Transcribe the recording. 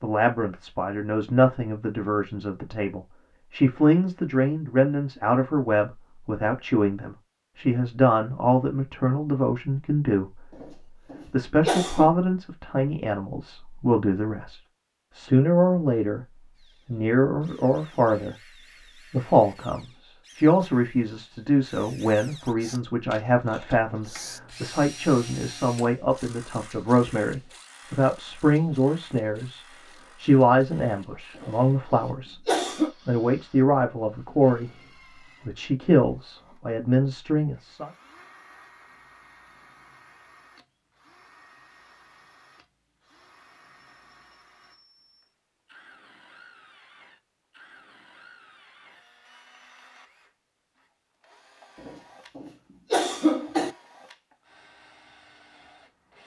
The Labyrinth Spider knows nothing of the diversions of the table. She flings the drained remnants out of her web without chewing them. She has done all that maternal devotion can do. The special providence of tiny animals will do the rest. Sooner or later, nearer or farther, the fall comes. She also refuses to do so when, for reasons which I have not fathomed, the site chosen is some way up in the tuft of rosemary. Without springs or snares, she lies in ambush among the flowers and awaits the arrival of the quarry, which she kills by administering a suck.